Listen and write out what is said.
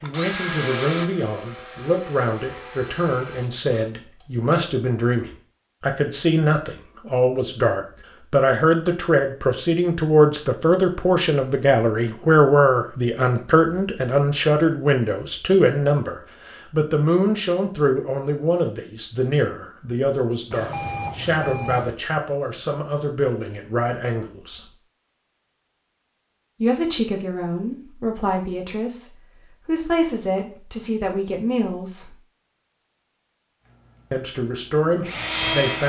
He went into the room beyond, looked round it, returned, and said, "You must have been dreaming." I could see nothing. All was dark. But I heard the tread proceeding towards the further portion of the gallery, where were the uncurtained and unshuttered windows, 2 in number. But the moon shone through only one of these, the nearer. The other was dark, shadowed by the chapel or some other building at right angles. "You have a cheek of your own," replied Beatrice. "Whose place is it, to see that we get meals?" To restore him, they found